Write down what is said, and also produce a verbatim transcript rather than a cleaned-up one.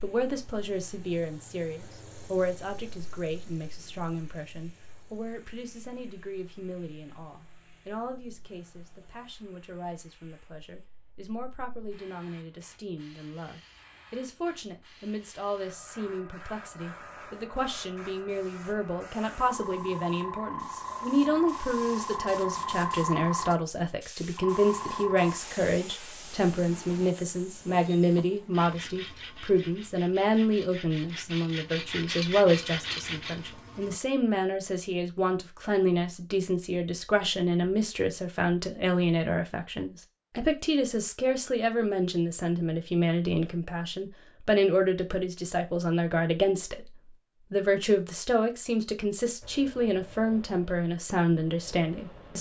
But where this pleasure is severe and serious, or where its object is great and makes a strong impression, or where it produces any degree of humility and awe, in all these cases the passion which arises from the pleasure is more properly denominated esteem than love. It is fortunate, amidst all this seeming perplexity, that the question, being merely verbal, cannot possibly be of any importance. We need only peruse the titles of chapters in Aristotle's Ethics to be convinced that he ranks courage, temperance, magnificence, magnanimity, modesty, prudence, and a manly openness among the virtues, as well as justice and friendship. In the same manner says he is want of cleanliness, decency, or discretion in a mistress are found to alienate our affections. Epictetus has scarcely ever mentioned the sentiment of humanity and compassion, but in order to put his disciples on their guard against it. The virtue of the Stoics seems to consist chiefly in a firm temper and a sound understanding.